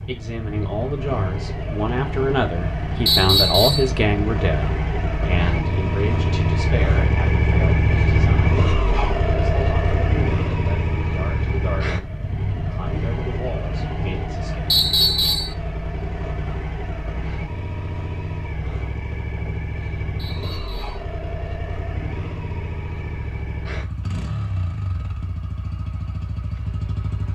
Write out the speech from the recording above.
Examining all the jars, one after another, he found that all his gang were dead, and, enraged to despair at having failed in his design, he led from the yard to the garden, and climbed over the walls and made his escape.